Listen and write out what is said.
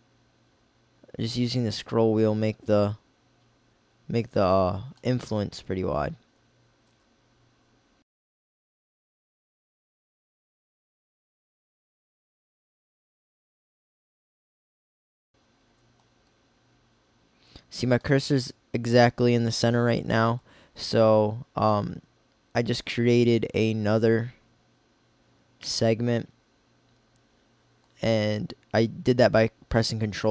Just using the scroll wheel, make the influence pretty wide. See, my cursor's exactly in the center right now, so I just created another segment, and I did that by pressing Control